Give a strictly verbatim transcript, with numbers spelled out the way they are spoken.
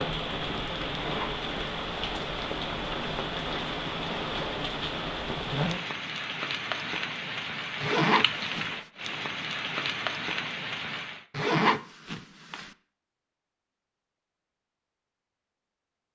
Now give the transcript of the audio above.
(no speech)